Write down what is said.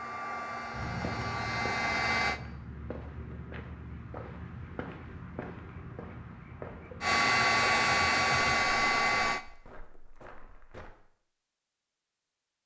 (no speech)